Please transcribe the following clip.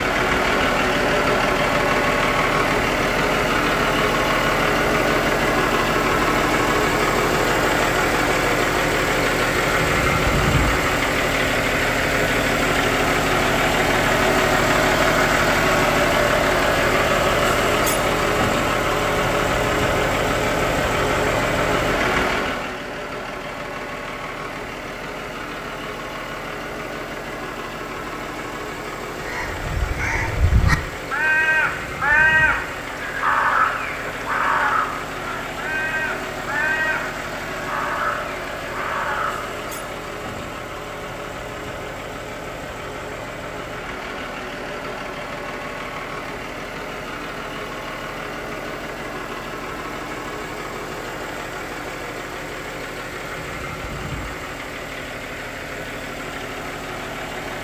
(no speech)